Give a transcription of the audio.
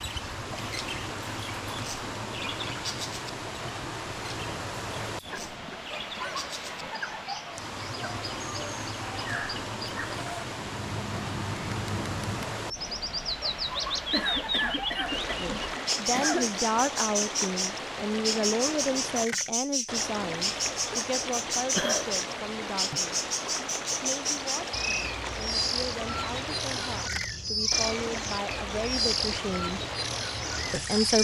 Then his dark hour came, and he was alone with himself and his desire to get what help he could from the darkness. Maisie watched him, and the fear went out of her heart to be followed by a very bitter shame. And